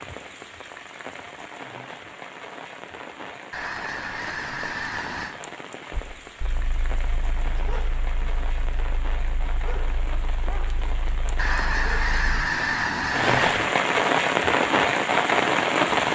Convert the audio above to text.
(no speech)